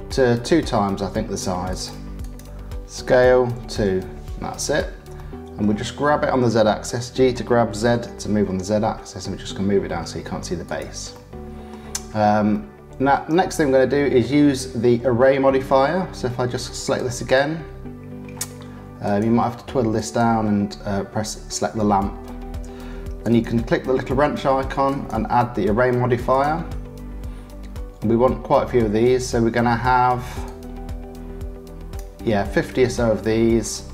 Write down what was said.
to 2 times I think the size. Scale to, that's it. And we'll just grab it on the Z axis, G to grab, Z to move on the Z axis, and we're just going to move it down so you can't see the base. Now, next thing I'm going to do is use the array modifier. So if I just select this again, you might have to twiddle this down and select the lamp. Then you can click the little wrench icon and add the array modifier. And we want quite a few of these, so we're going to have 50 or so of these.